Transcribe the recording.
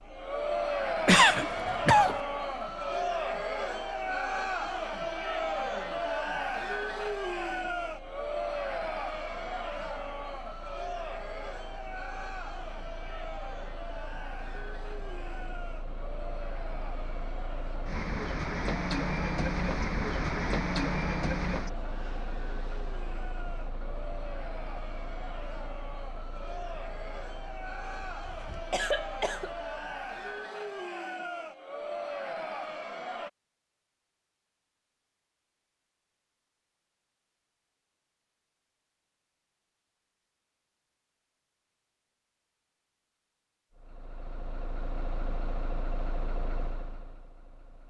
(no speech)